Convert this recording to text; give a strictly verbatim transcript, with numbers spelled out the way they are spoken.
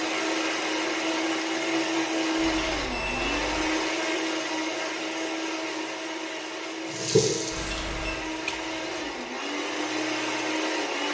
(no speech)